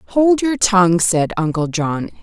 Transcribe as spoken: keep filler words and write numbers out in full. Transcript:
"Hold your tongue," said Uncle John.